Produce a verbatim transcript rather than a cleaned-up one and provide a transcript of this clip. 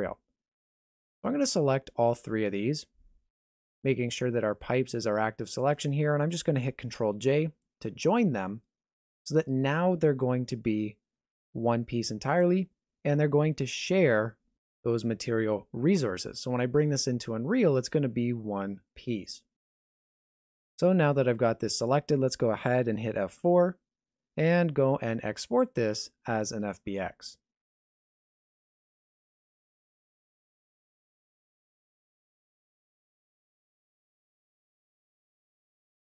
So I'm going to select all three of these, making sure that our pipes is our active selection here, and I'm just going to hit Control J to join them so that now they're going to be one piece entirely, and they're going to share those material resources. So when I bring this into Unreal, it's going to be one piece. So now that I've got this selected, let's go ahead and hit F four and go and export this as an F B X.